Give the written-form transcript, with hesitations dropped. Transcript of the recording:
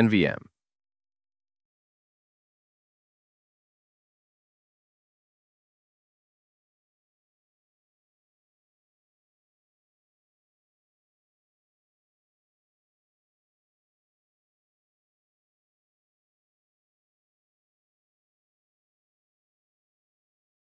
NVM.